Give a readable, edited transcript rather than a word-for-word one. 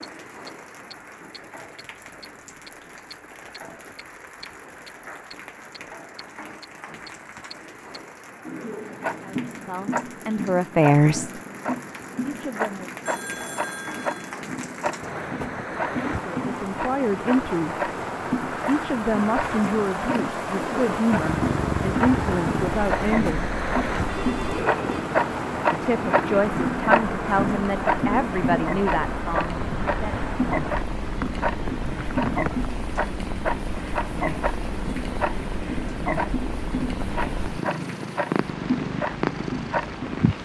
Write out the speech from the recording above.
Herself and her affairs. Each of them is inquired into. Each of them must endure abuse with good humor and influence without anger. The tip of Joyce's tongue to tell him that everybody knew that song.